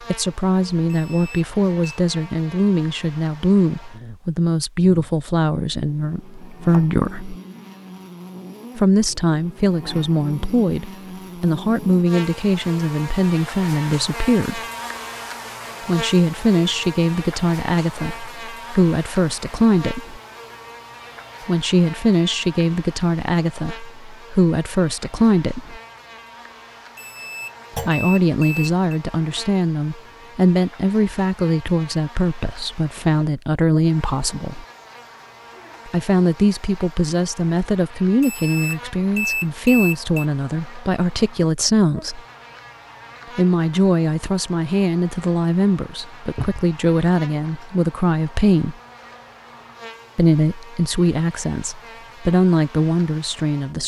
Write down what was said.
It surprised me that what before was desert and gloomy should now bloom with the most beautiful flowers and verdure. From this time, Felix was more employed, and the heart-moving indications of impending famine disappeared. When she had finished, she gave the guitar to Agatha, who at first declined it. When she had finished, she gave the guitar to Agatha, who at first declined it. I ardently desired to understand them, and bent every faculty towards that purpose, but found it utterly impossible. I found that these people possessed a method of communicating their experience and feelings to one another by articulate sounds. In my joy, I thrust my hand into the live embers, but quickly drew it out again with a cry of pain. And in sweet accents, but unlike the wondrous strain of the